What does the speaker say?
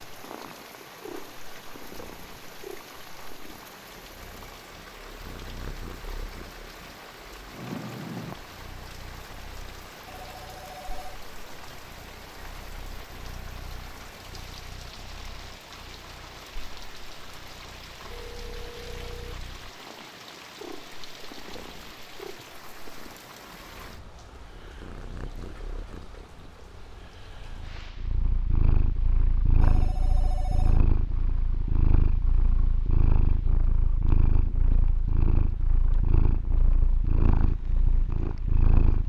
(no speech)